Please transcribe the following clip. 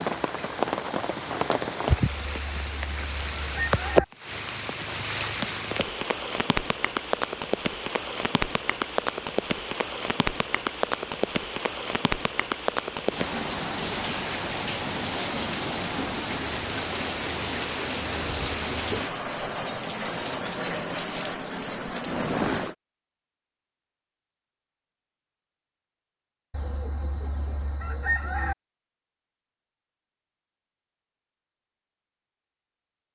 (no speech)